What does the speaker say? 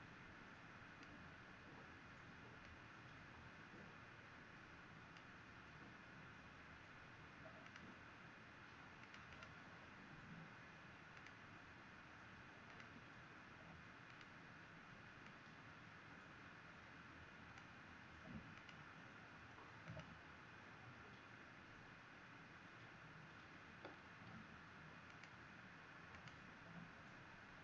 (no speech)